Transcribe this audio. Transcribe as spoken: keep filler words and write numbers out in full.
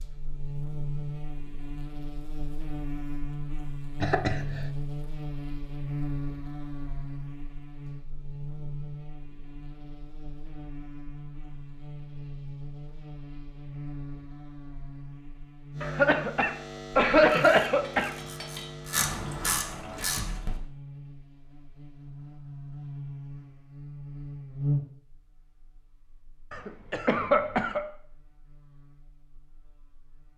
(no speech)